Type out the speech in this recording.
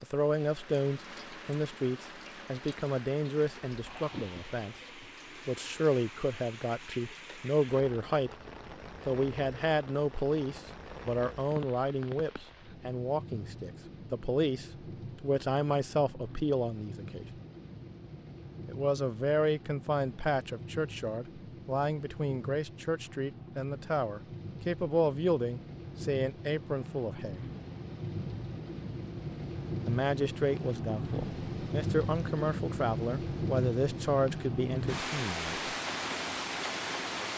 The throwing of stones in the streets has become a dangerous and destructive offense, which surely could have got to no greater height till we had had no police but our own riding whips and walking sticks, the police to which I myself appeal on these occasions. It was a very confined patch of churchyard lying between Grace Church Street and the Tower, capable of yielding, say, an apronful of hay. The magistrate was doubtful. Mr. Uncommercial Traveler, whether this charge could be entertained.